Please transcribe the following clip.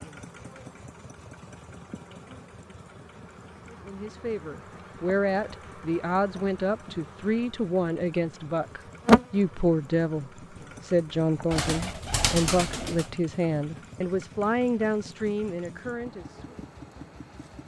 In his favor, whereat the odds went up to 3-1 against Buck. "You poor devil," said John Thornton, and Buck licked his hand and was flying downstream in a current as